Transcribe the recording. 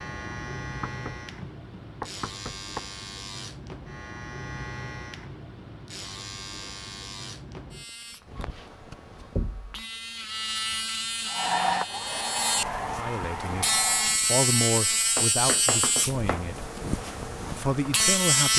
Violating it, all the more without destroying it. For the eternal happiness